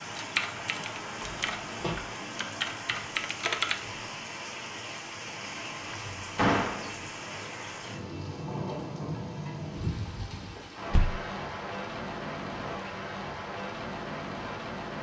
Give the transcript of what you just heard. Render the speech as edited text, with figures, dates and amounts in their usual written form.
(no speech)